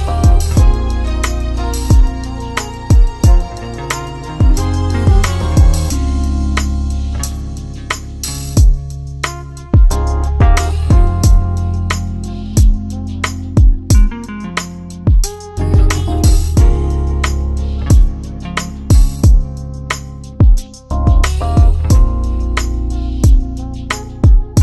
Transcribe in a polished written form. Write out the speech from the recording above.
(no speech)